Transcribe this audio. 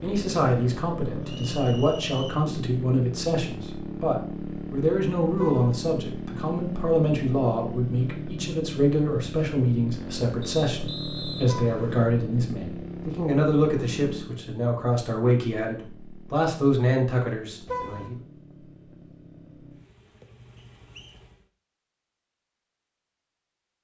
Any society is competent to decide what shall constitute one of its sessions, but, where there is no rule on the subject, the common parliamentary law would make each of its regular or special meetings a separate session, as they are regarded in this manual. Taking another look at the ships which had now crossed our wake, he added, "Blast those Nantucketers."